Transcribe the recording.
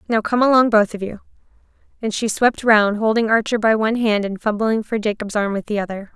Now come along, both of you." And she swept round, holding Archer by one hand and fumbling for Jacob's arm with the other.